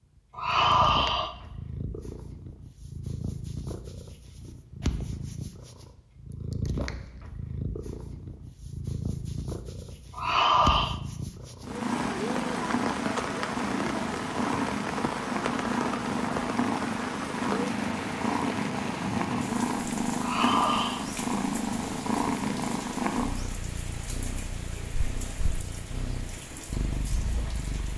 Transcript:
(no speech)